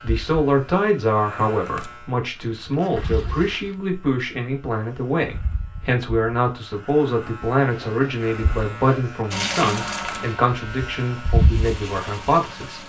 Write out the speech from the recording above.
The solar tides are, however, much too small to appreciably push any planet away. Hence we are not to suppose that the planets originated by budding from the sun, in contradiction of the nebular hypothesis.